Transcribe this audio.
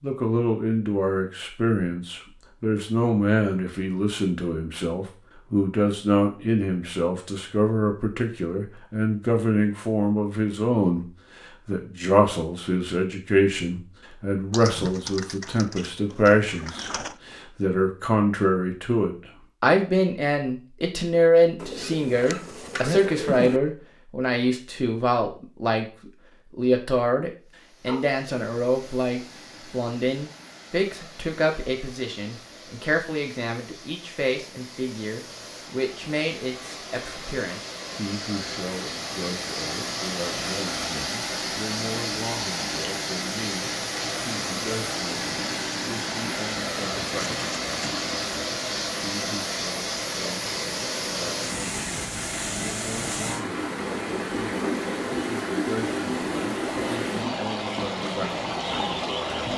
Look a little into our experience. There's no man, if he listen to himself, who does not in himself discover a particular and governing form of his own that jostles his education and wrestles with the tempest of passions that are contrary to it. I've been an itinerant singer, a circus rider, when I used to vault like leotard and dance on a rope like London. Biggs took up a position and carefully examined each face and figure which made its appearance.